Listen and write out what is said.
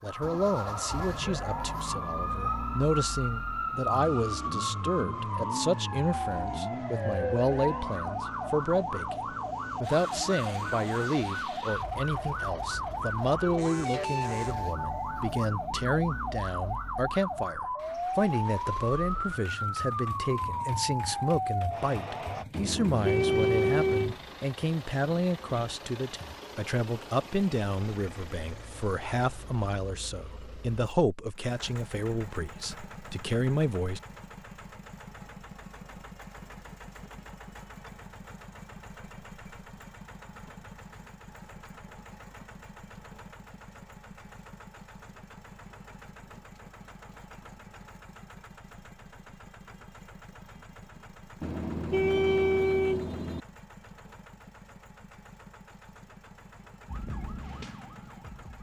"Let her alone and see what she's up to," said Oliver, noticing that I was disturbed at such interference with my well-laid plans for bread baking. Without saying, "By your leave," or anything else, the motherly-looking native woman began tearing down our campfire. Finding that the boat and provisions had been taken and seeing smoke in the bite, he surmised what had happened and came paddling across to the tent. I traveled up and down the riverbank for half a mile or so, in the hope of catching a favorable breeze to carry my voice